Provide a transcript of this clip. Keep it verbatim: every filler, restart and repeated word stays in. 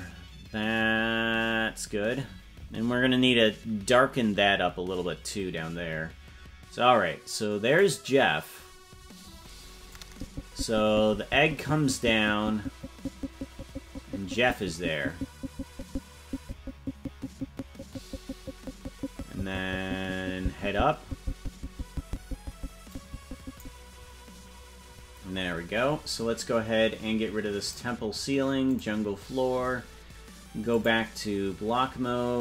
That's good. And we're going to need to darken that up a little bit too down there. So, alright, so there's Jeff. So the egg comes down, and Jeff is there. And then head up. And there we go. So let's go ahead and get rid of this temple ceiling, jungle floor, go back to block mode.